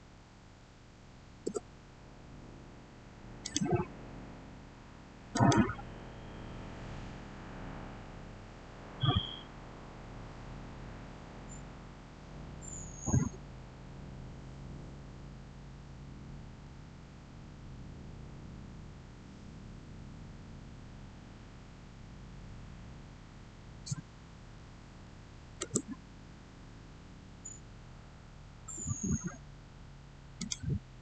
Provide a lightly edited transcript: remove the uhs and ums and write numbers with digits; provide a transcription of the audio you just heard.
(no speech)